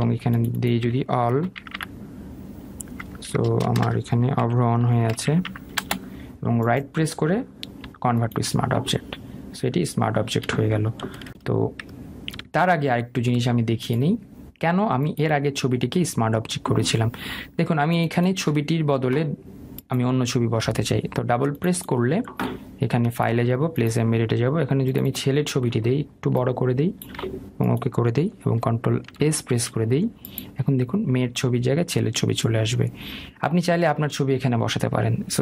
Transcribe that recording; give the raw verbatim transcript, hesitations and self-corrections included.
এবং এখানে দেই যদি অল, সো আমার এখানে অভ্র অন হয়ে আছে এবং রাইট প্রেস করে convert to smart object, so এটি স্মার্ট অবজেক্ট হয়ে গেল। তো তার আগে আরেকটু জিনিস আমি দেখিয়ে নিই কেন আমি এর আগে ছবিটিকে স্মার্ট অবজেক্ট করেছিলাম। দেখুন আমি এখানে ছবিটির বদলে আমি অন্য ছবি বসাতে চাই, তো ডাবল প্রেস করলে এখানে ফাইলে যাব, প্লেস এমবেডেডে যাব, এখানে যদি আমি ছেলের ছবিটি দিই একটু বড় করে দিই এবং ওকে করে দিই এবং কন্ট্রোল এস প্রেস করে দিই, এখন দেখুন মেয়ের ছবির জায়গায় ছেলের ছবি চলে আসবে। আপনি চাইলে আপনার ছবি এখানে বসাতে পারেন। সো